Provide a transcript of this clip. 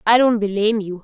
I don't blame you.